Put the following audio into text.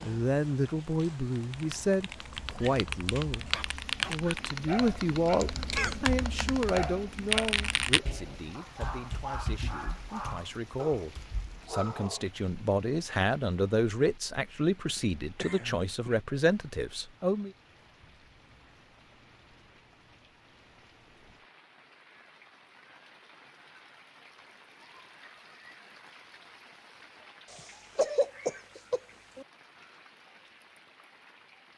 Then Little Boy Blue, he said, quite low, "What to do with you all, I am sure I don't know." Writs, indeed, have been twice issued and twice recalled. Some constituent bodies had, under those writs, actually proceeded to the choice of representatives. Only